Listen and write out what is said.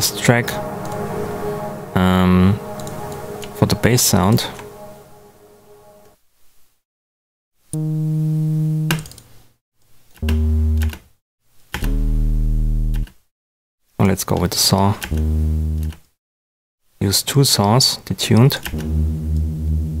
track for the bass sound. Well, let's go with the saw. Use 2 saws detuned.